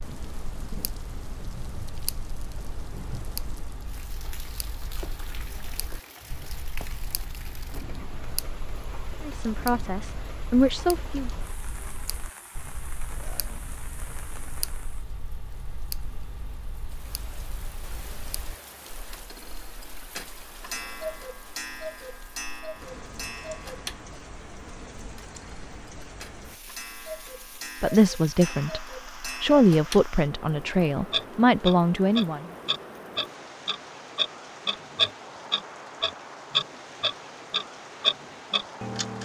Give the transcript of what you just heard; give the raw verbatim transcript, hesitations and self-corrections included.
Some process in which so few But this was different. Surely a footprint on a trail might belong to anyone.